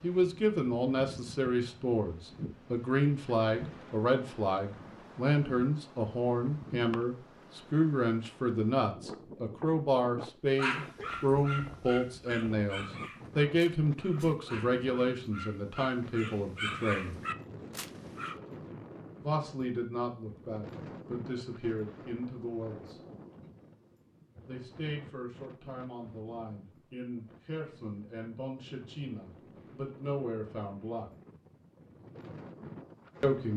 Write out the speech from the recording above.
He was given all necessary stores, a green flag, a red flag, lanterns, a horn, hammer, screw wrench for the nuts, a crowbar, spade, broom, bolts, and nails. They gave him 2 books of regulations and the timetable of the train. Vasily did not look back, but disappeared into the woods. They stayed for a short time on the line, in Kherson and Donshchina, but nowhere found luck. Joking.